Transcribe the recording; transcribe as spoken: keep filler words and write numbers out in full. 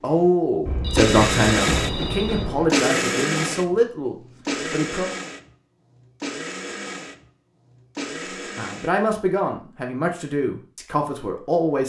Oh, said D'Artagnan. The king apologized for giving me so little, but he pro- ah, But I must be gone, having much to do. His coffers were always